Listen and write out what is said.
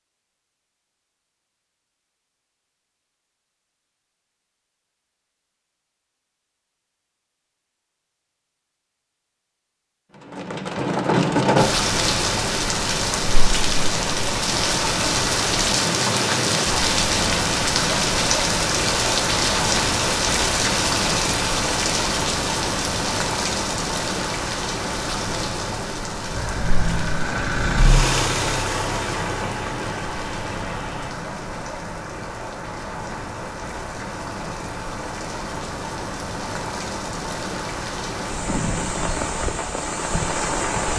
(no speech)